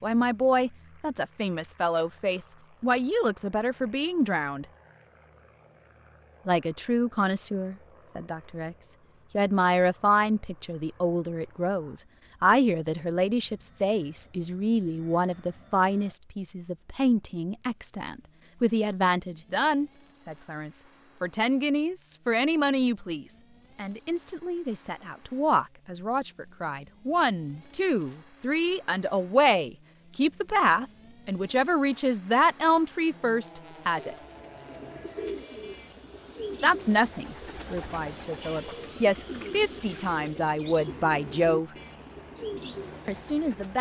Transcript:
Why, my boy, that's a famous fellow, Faith. Why, you look the better for being drowned. Like a true connoisseur, said Dr. X, you admire a fine picture the older it grows. I hear that her ladyship's face is really one of the finest pieces of painting extant, with the advantage— Done, said Clarence. For 10 guineas, for any money you please. And instantly they set out to walk, as Rochfort cried, 1, 2, 3, and away! Keep the path, and whichever reaches that elm tree first has it. That's nothing, replied Sir Philip. Yes, 50 times I would, by Jove. As soon as the